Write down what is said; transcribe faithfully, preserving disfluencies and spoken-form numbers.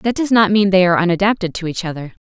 That does not mean they are unadapted to each other.